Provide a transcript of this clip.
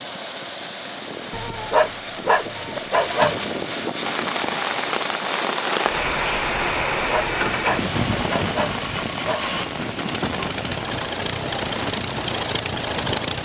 (no speech)